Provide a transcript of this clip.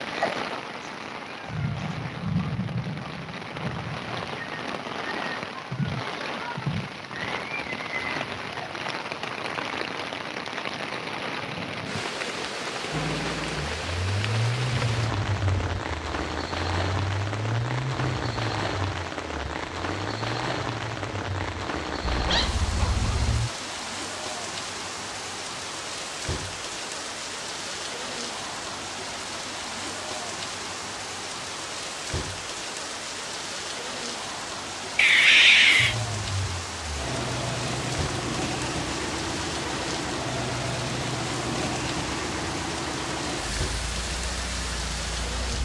(no speech)